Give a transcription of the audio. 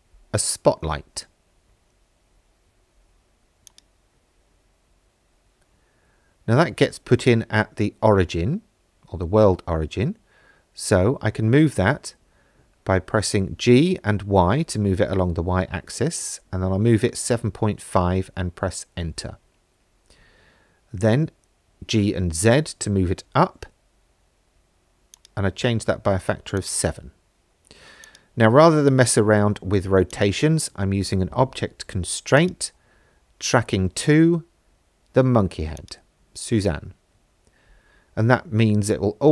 A spotlight. Now that gets put in at the origin, or the world origin, so I can move that by pressing G and Y to move it along the Y axis, and then I'll move it 7.5 and press enter. Then G and Z to move it up, and I change that by a factor of 7. Now rather than mess around with rotations, I'm using an object constraint, tracking to the monkey head, Suzanne. And that means it will